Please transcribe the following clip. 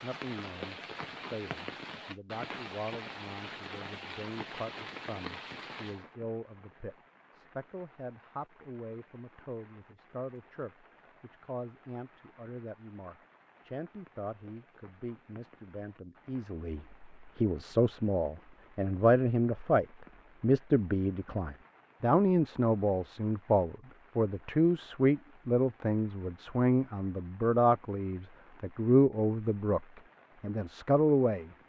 Nothing more. Sailor. And the doctor waddled on to where his brain caught his thumb, who was ill of the pip. Speckle had hopped away from a toad with a startled chirp, which caused Ant to utter that remark. Champy thought he could beat Mr. Bantam easily, he was so small, and invited him to fight. Mr. B declined. Downy and Snowball soon followed, for the two sweet little things would swing on the burdock leaves that grew over the brook, and then scuttle away.